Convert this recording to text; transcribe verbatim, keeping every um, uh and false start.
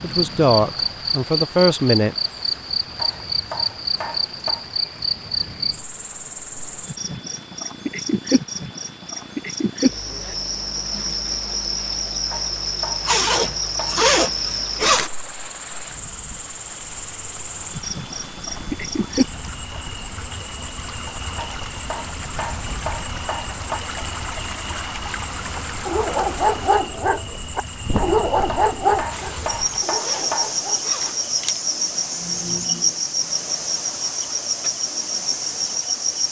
It was dark, and for the first minute